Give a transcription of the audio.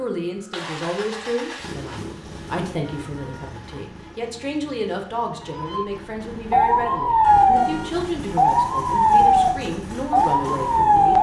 The instinct is always true, then I'd thank you for another cup of tea. Yet, strangely enough, dogs generally make friends with me very readily, and the few children to whom I've spoken neither scream nor run away from me.